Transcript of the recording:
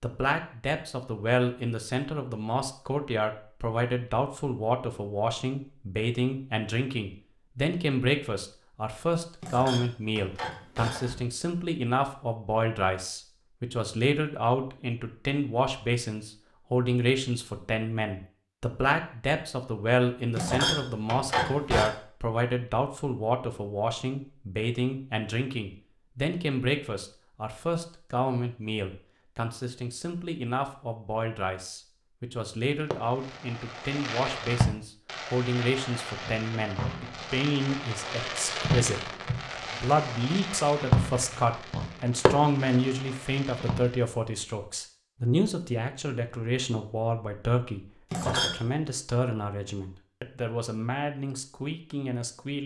The black depths of the well in the center of the mosque courtyard provided doubtful water for washing, bathing, and drinking. Then came breakfast, our first government meal, consisting simply enough of boiled rice, which was ladled out into tin wash basins holding rations for 10 men. The black depths of the well in the center of the mosque courtyard provided doubtful water for washing, bathing, and drinking. Then came breakfast, our first government meal, consisting simply enough of boiled rice, which was ladled out into tin wash basins holding rations for 10 men. The pain is exquisite. Blood leaks out at the first cut, and strong men usually faint after 30 or 40 strokes. The news of the actual declaration of war by Turkey caused a tremendous stir in our regiment. There was a maddening squeaking and a squealing